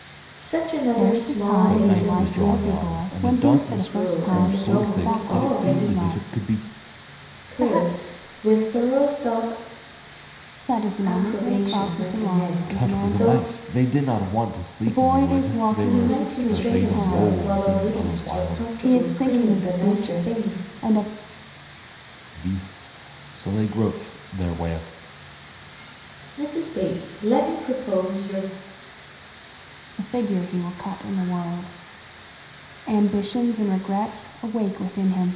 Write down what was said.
Such another small is life to everyone. When born for the first time, goes back all already known. Perhaps with thorough Sad is the moment when he crosses the line. Tough for the life. They did not want to sleep. The boy is walking in the streets of town. He is thinking of the future and of beasts, so they groped their way up. Mrs. Bates, let me propose the figure he will cut in the world. Ambitions and regrets awake within him.